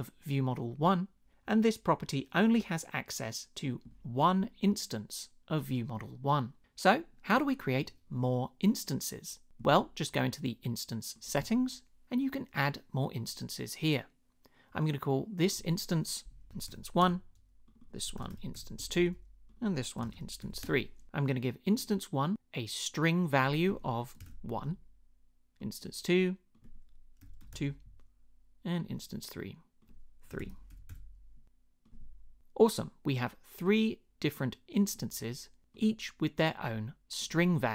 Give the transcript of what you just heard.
of ViewModel1, and this property only has access to one instance of ViewModel1. So how do we create more instances? Well, just go into the instance settings and you can add more instances here. I'm going to call this instance instance 1, this one instance 2, and this one instance 3. I'm going to give instance 1 a string value of 1, instance 2, 2, and instance 3, 3. Awesome, we have 3 different instances, each with their own string value.